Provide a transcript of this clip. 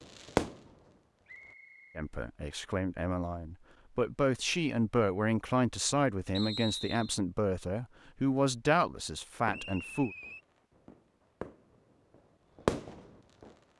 "Kemper," exclaimed Emmeline. But both she and Bert were inclined to side with him against the absent Bertha, who was doubtless as fat and full.